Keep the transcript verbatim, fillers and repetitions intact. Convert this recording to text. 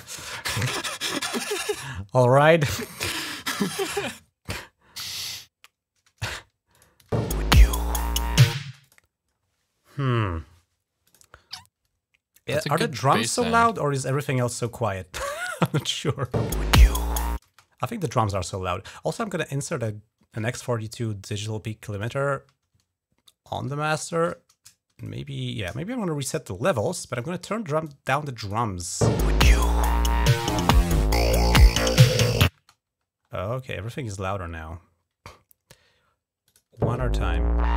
All right. Hmm. That's Are the drums so sound. loud, or is everything else so quiet? I'm not sure. I think the drums are so loud. Also, I'm going to insert a, an X forty-two digital peak limiter on the master. Maybe, yeah, maybe I want to reset the levels, but I'm going to turn drum down the drums. Okay, everything is louder now. One more time.